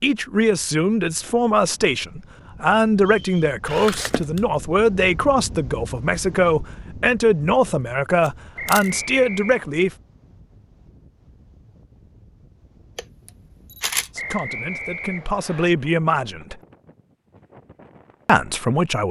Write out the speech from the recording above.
Each reassumed its former station, and directing their course to the northward, they crossed the Gulf of Mexico, entered North America, and steered directly continent that can possibly be imagined, and from which I